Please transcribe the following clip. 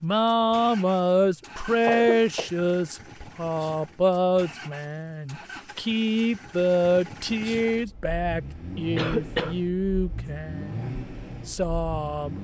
Mama's precious, Papa's man. Keep the tears back if you can. Sob